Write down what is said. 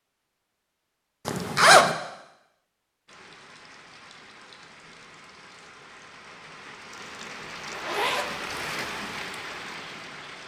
(no speech)